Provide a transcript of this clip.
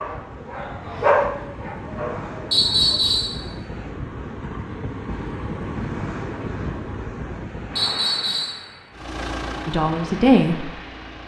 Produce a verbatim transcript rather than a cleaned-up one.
dollars a day.